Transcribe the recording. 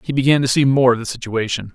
he began to see more of the situation.